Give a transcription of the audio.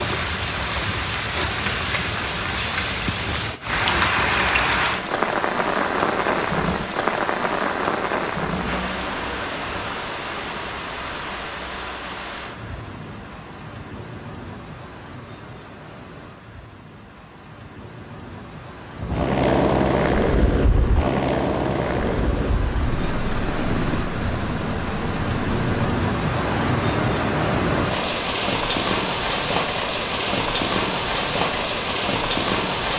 (no speech)